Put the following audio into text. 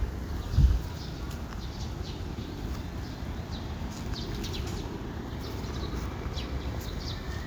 (no speech)